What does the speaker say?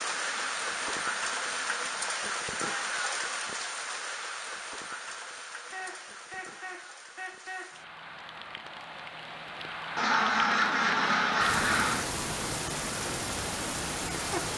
(no speech)